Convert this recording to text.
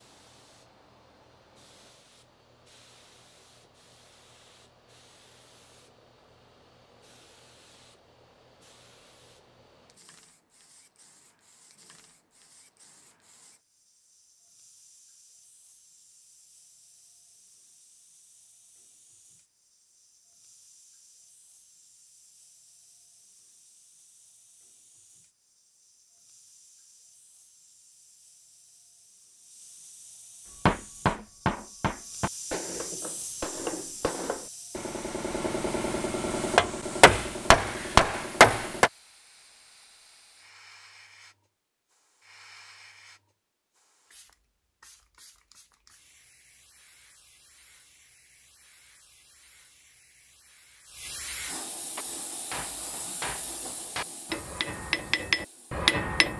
(no speech)